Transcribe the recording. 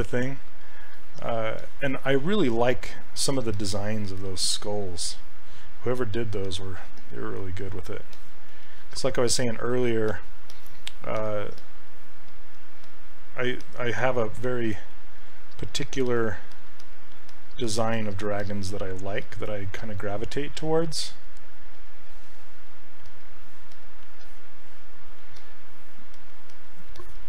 thing. And I really like some of the designs of those skulls. Whoever did those they were really good with it. It's like I was saying earlier, I have a very particular design of dragons that I like, that I kind of gravitate towards.